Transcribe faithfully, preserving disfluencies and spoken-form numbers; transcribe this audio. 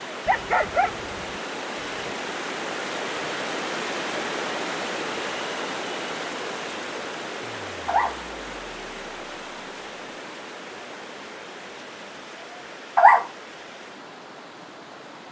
(no speech)